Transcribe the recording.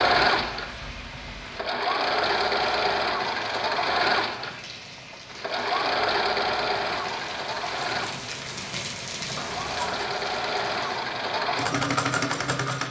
(no speech)